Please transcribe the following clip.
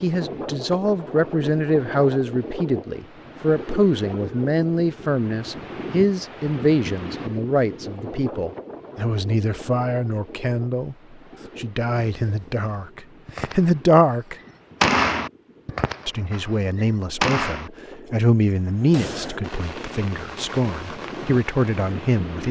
He has dissolved representative houses repeatedly for opposing with manly firmness his invasions on the rights of the people. There was neither fire nor candle. She died in the dark. In the dark! In his way a nameless orphan, at whom even the meanest could point the finger of scorn, he retorted on him with